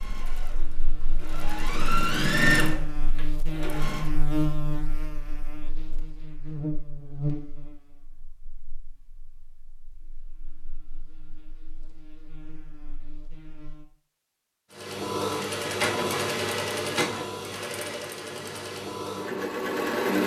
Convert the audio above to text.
(no speech)